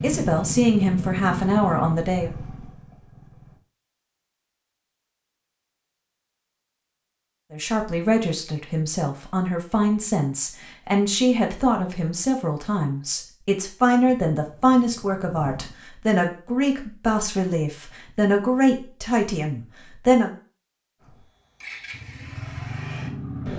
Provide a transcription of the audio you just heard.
Isabel seeing him for half an hour on the day. Sharply registered himself on her fine sense, and she had thought of him several times. "It's finer than the finest work of art, than a Greek bas relief, than a great Titian, than a..."